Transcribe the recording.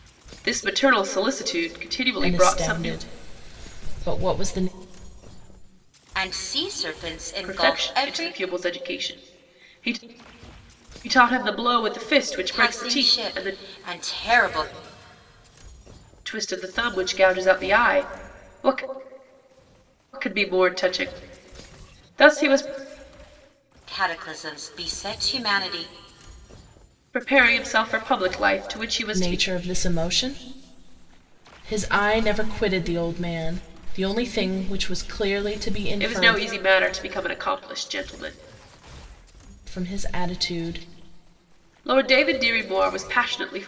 This maternal solicitude continually brought some new... But what was the... And sea serpents engulfed into the pupil's education. He taught him the blow with the fist which breaks the teeth, and terrible twist of the thumb which gouges out the eye. What could be more touching? Thus he was... Cataclysms beset humanity. Preparing himself for public life, to which he was... Nature of this emotion? His eye never quitted the old man. The only thing which was clearly to be inferred... It was no easy matter to become an accomplished gentleman. From his attitude... Lord David Dirry-Moir was passionately